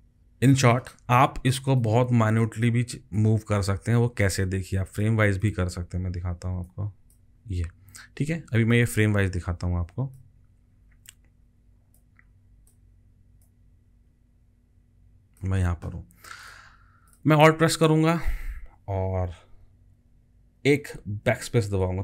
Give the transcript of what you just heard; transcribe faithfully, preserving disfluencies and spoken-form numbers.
In short आप इसको बहुत माइन्यूटली भी मूव कर सकते हैं। वो कैसे देखिए, आप फ्रेम वाइज भी कर सकते हैं। मैं दिखाता हूँ आपको ये, ठीक है। अभी मैं ये फ्रेम वाइज दिखाता हूँ आपको। मैं यहाँ पर हूँ, मैं ऑल्ट प्रेस करूँगा और एक बैक स्पेस दबाऊँगा।